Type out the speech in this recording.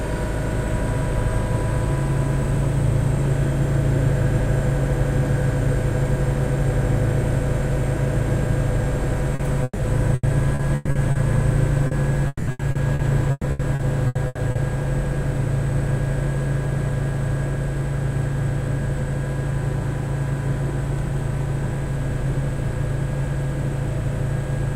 (no speech)